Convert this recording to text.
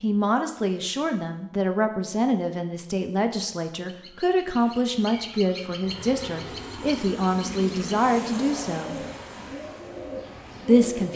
He modestly assured them that a representative in the state legislature could accomplish much good for his district if he honestly desired to do so. This